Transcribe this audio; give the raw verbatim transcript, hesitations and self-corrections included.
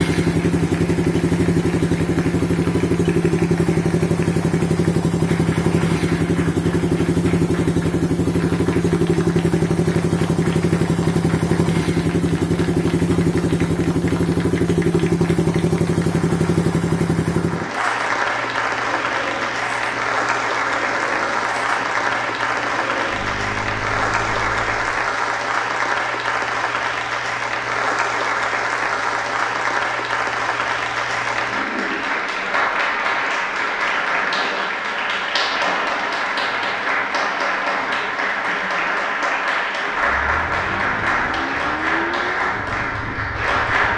(no speech)